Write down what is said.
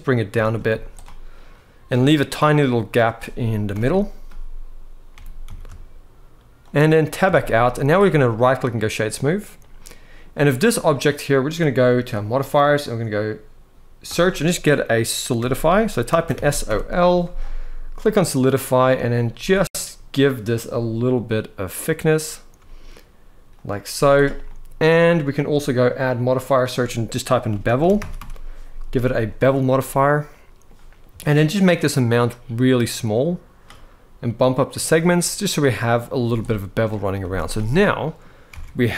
bring it down a bit and leave a tiny little gap in the middle. And then tab back out, and now we're going to right click and go shade smooth. And of this object here, we're just going to go to our modifiers and we're going to go search and just get a solidify. So type in SOL, click on solidify, and then just give this a little bit of thickness like so. And we can also go add modifier search and just type in bevel, give it a bevel modifier, and then just make this amount really small and bump up the segments just so we have a little bit of a bevel running around. So now we